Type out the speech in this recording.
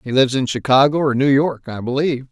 He lives in Chicago or New York, I believe.